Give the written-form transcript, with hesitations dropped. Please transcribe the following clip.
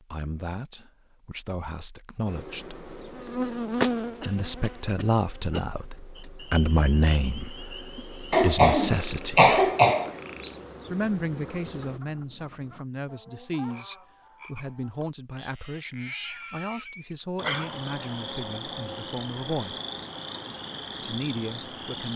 I am that which thou hast acknowledged. And the spectre laughed aloud, and my name is Necessity. Remembering the cases of men suffering from nervous disease who had been haunted by apparitions, I asked if he saw any imaginary figure under the form of a boy. To Nidia,